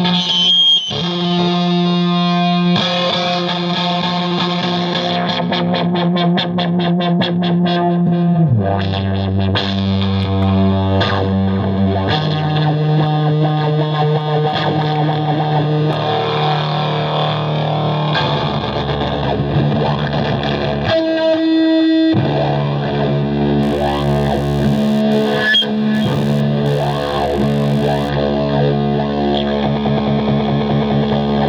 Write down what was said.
(no speech)